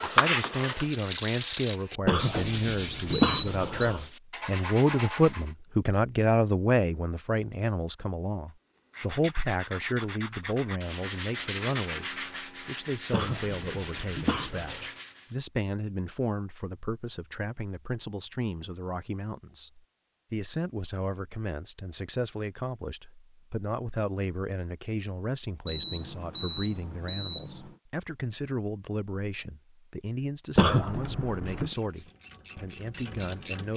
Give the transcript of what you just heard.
The sight of a stampede on a grand scale requires steady nerves to witness without tremor, and woe to the footman who cannot get out of the way when the frightened animals come along. The whole pack are sure to leave the bolder animals and make for the runaways, which they seldom fail to overtake and dispatch. This band had been formed for the purpose of trapping the principal streams of the Rocky Mountains. The ascent was, however, commenced and successfully accomplished, but not without labor and an occasional resting place being sought for breathing their animals. After considerable deliberation, the Indians decided once more to make a sortie. An empty gun and no